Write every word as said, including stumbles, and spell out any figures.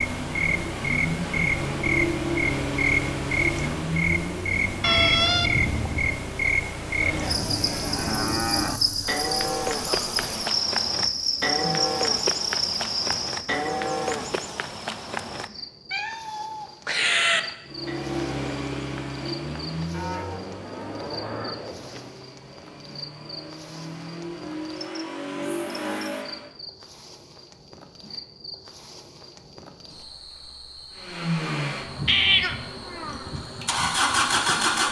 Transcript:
(no speech)